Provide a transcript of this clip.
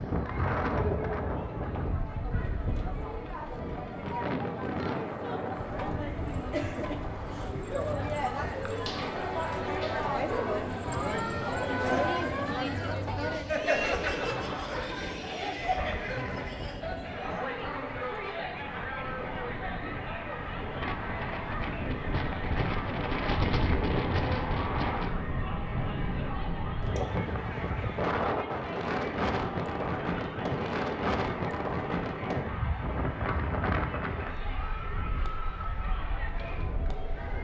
(no speech)